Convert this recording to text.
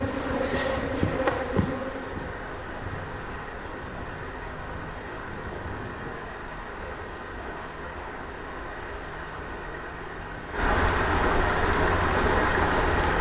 (no speech)